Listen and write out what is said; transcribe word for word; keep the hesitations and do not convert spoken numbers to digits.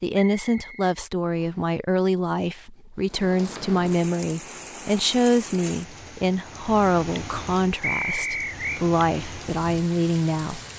the innocent love story of my early life returns to my memory and shows me in horrible contrast the life that I am leading now.